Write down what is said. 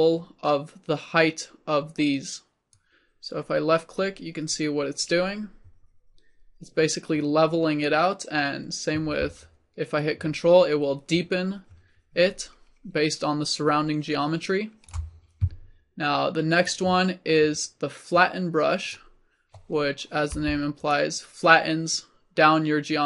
of the height of these. So if I left click, you can see what it's doing. It's basically leveling it out, and same with if I hit Control, it will deepen it based on the surrounding geometry. Now the next one is the flatten brush, which, as the name implies, flattens down your geometry.